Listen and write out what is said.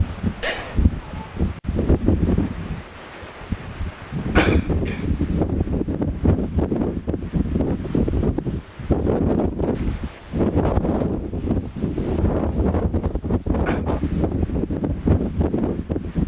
(no speech)